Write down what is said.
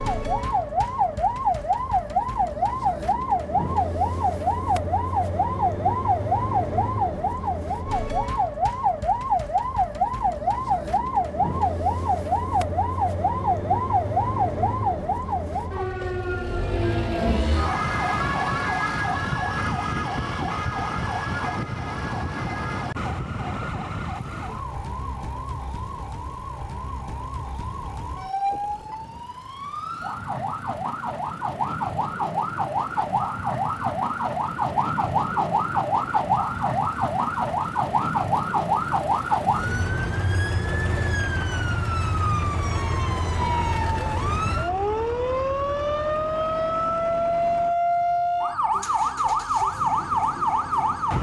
(no speech)